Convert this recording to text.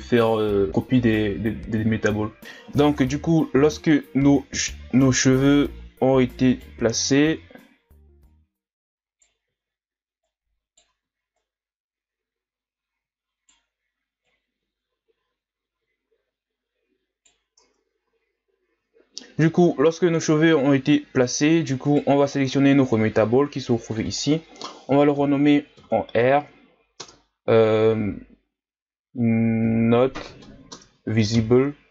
faire copie des métaboles. Donc du coup, lorsque nos cheveux ont été placés, du coup, on va sélectionner nos métaboles qui se retrouvent ici. On va le renommer en R, not visible